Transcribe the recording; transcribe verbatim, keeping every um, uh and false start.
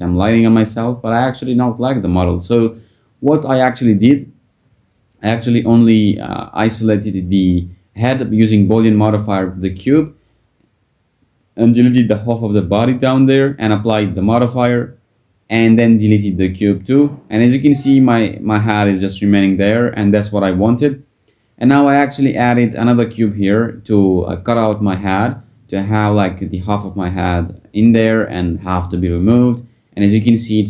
I'm lying on myself, but I actually don't like the model. So what I actually did, I actually only uh, isolated the head using Boolean modifier the cube, and deleted the half of the body down there and applied the modifier, and then deleted the cube too. And as you can see, my my head is just remaining there, and that's what I wanted. And now I actually added another cube here to uh, cut out my head, to have like the half of my head in there and half to be removed. And as you can see,